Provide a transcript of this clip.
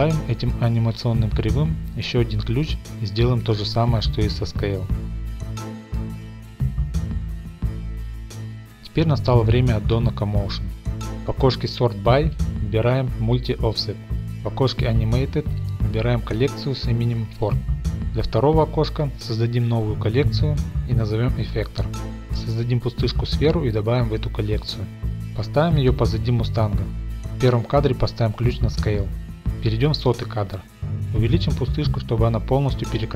Этим анимационным кривым еще один ключ и сделаем то же самое, что и со Scale. Теперь настало время аддона Commotion. В окошке Sort By выбираем Multi Offset. В окошке Animated выбираем коллекцию с именем Form. Для второго окошка создадим новую коллекцию и назовем Effector. Создадим пустышку сферу и добавим в эту коллекцию. Поставим ее позади Мустанга. В первом кадре поставим ключ на Scale. Перейдем в 100-й кадр. Увеличим пустышку, чтобы она полностью перекрыла